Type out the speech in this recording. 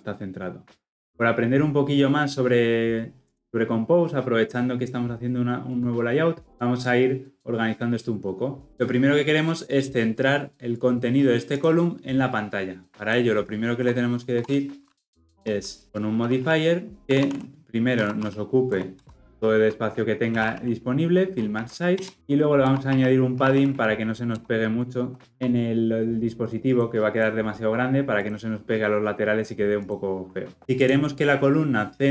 está centrado. Por aprender un poquillo más sobre Compose, aprovechando que estamos haciendo un nuevo layout, vamos a ir organizando esto un poco. Lo primero que queremos es centrar el contenido de este column en la pantalla. Para ello, lo primero que le tenemos que decir es con un modifier que primero nos ocupe todo el espacio que tenga disponible, fill max size, y luego le vamos a añadir un padding para que no se nos pegue mucho en el dispositivo, que va a quedar demasiado grande, para que no se nos pegue a los laterales y quede un poco feo. Si queremos que la columna